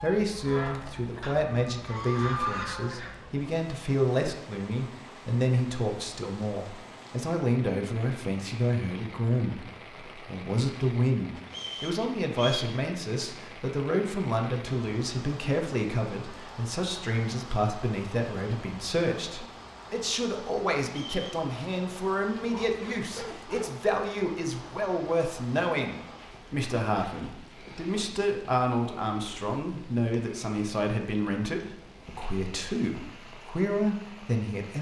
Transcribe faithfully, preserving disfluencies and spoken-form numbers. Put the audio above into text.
Very soon, through the quiet magic of these influences, he began to feel less gloomy, and then he talked still more. As I leaned over, I fancied I heard a groan. Or was it the wind? It was on the advice of Mansus that the road from London to Lewes had been carefully covered, and such streams as passed beneath that road had been searched. It should always be kept on hand for immediate use. Its value is well worth knowing. Mister Harkin, did Mister Arnold Armstrong know that Sunnyside had been rented? Queer too. Queerer than he had ever